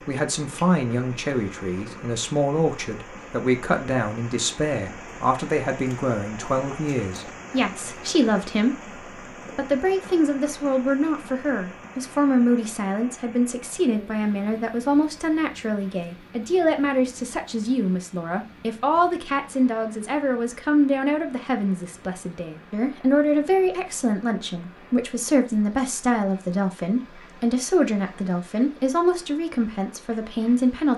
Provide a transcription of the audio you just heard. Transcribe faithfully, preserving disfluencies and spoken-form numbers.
We had some fine young cherry trees in a small orchard that we cut down in despair after they had been growing twelve years. Yes, she loved him. But the bright things of this world were not for her. His former moody silence had been succeeded by a manner that was almost unnaturally gay. A deal that matters to such as you, Miss Laura. If all the cats and dogs as ever was come down out of the heavens this blessed day, and ordered a very excellent luncheon, which was served in the best style of the Dolphin, and a sojourn at the Dolphin is almost a recompense for the pains and penalty